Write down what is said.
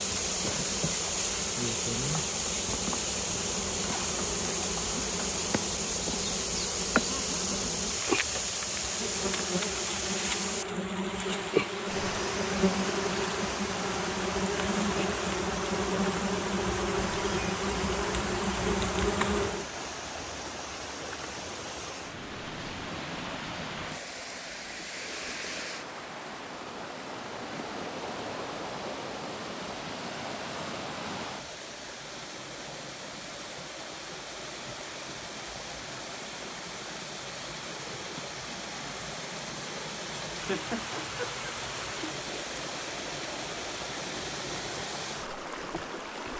Mhm.